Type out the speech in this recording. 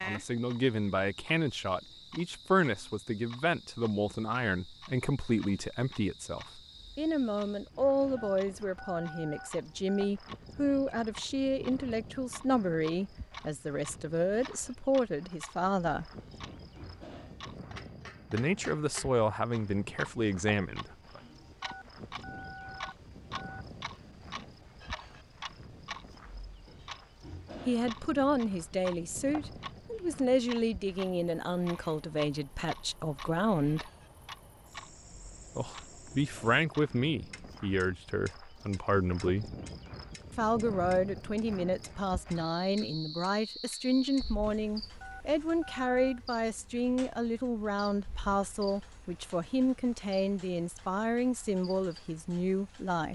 On a signal given by a cannon shot, each furnace was to give vent to the molten iron and completely to empty itself. In a moment, all the boys were upon him except Jimmy, who, out of sheer intellectual snobbery, as the rest averred, supported his father. The nature of the soil having been carefully examined, he had put on his daily suit and was leisurely digging in an uncultivated patch of ground. "Oh, be frank with me," he urged her, unpardonably. Trafalgar Road at 20 minutes past 9 in the bright, astringent morning, Edwin carried by a string a little round parcel which for him contained the inspiring symbol of his new life.